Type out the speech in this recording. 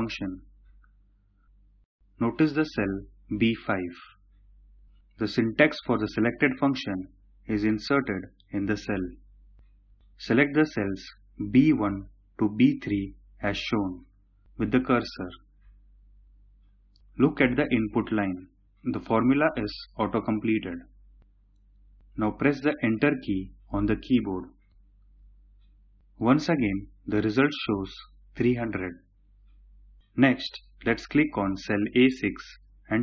function. Notice the cell B5. The syntax for the selected function is inserted in the cell. Select the cells B1 to B3 as shown with the cursor. Look at the input line. The formula is auto-completed. Now press the Enter key on the keyboard. Once again, the result shows 300. Next, let's click on cell A6